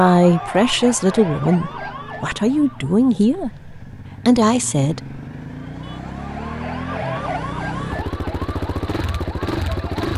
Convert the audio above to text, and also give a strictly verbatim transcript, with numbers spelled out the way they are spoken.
"My precious little woman, what are you doing here?" And I said,